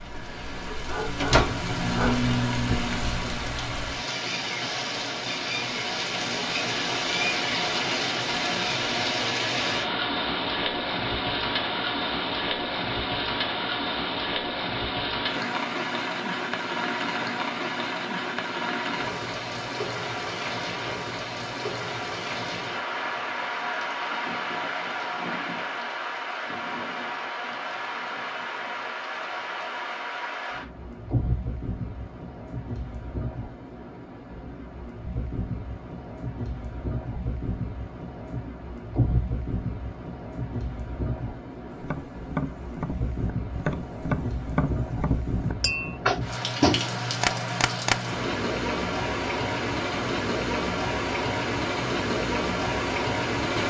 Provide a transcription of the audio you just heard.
(no speech)